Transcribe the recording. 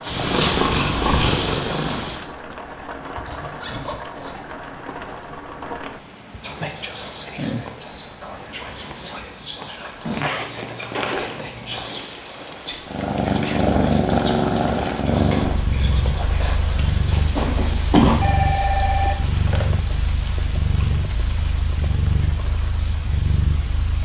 (no speech)